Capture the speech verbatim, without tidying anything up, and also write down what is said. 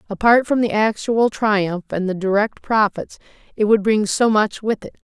Apart from the actual triumph and the direct profits, it would bring so much with it.